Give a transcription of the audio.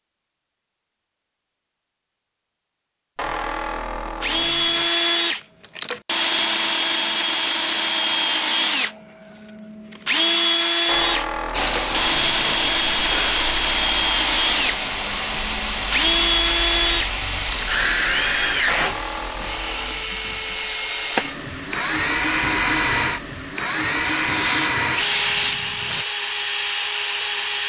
(no speech)